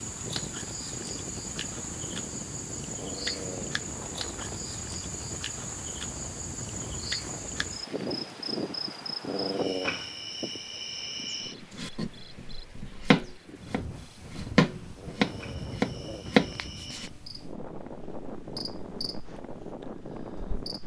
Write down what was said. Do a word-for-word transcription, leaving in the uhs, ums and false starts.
(no speech)